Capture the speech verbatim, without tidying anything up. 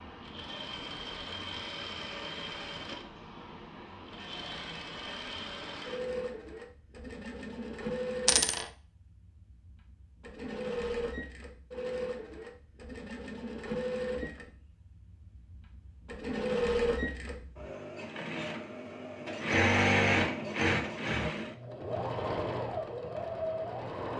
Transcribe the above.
(no speech)